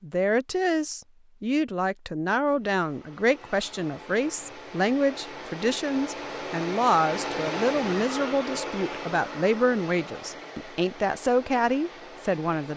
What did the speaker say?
There it is. You'd like to narrow down a great question of race, language, traditions, and laws to a little miserable dispute about labor and wages." "Ain't that so, Caddy?" said one of the